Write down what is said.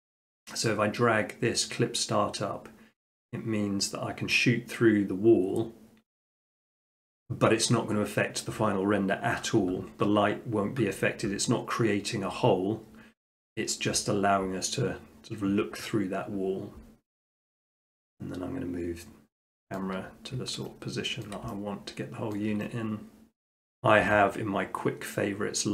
So if I drag this clip start up, it means that I can shoot through the wall, but it's not going to affect the final render at all. The light won't be affected. It's not creating a hole. It's just allowing us to sort of look through that wall. And then I'm going to move the camera to the sort of position that I want to get the whole unit in. I have in my quick favorites